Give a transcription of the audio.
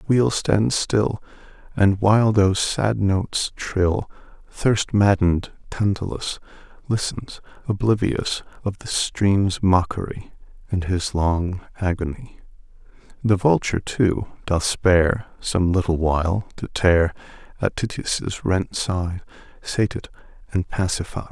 wheel stands still, and while those sad notes trill, thirst-maddened Tantalus listens, oblivious of the stream's mockery and his long agony. The vulture, too, doth spare some little while to tear at Tityus' rent side, sated and pacified.